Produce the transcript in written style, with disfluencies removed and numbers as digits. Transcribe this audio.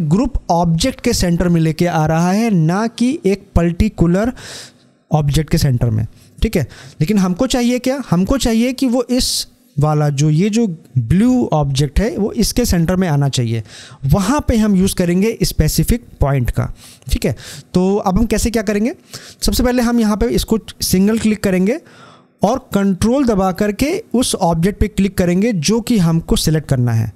Group object के centre में लेके आ रहा है, ना कि एक पर्टिकुलर ऑब्जेक्ट के सेंटर में, ठीक है। लेकिन हमको चाहिए क्या, हमको चाहिए कि वो इस वाला जो ये जो ब्लू ऑब्जेक्ट है वो इसके सेंटर में आना चाहिए, वहाँ पे हम यूज़ करेंगे स्पेसिफिक पॉइंट का, ठीक है। तो अब हम कैसे क्या करेंगे, सबसे पहले हम यहाँ पे इसको सिंगल क्लिक करेंगे और कंट्रोल दबा करके उस ऑब्जेक्ट पे क्लिक करेंगे जो कि हमको सिलेक्ट करना है।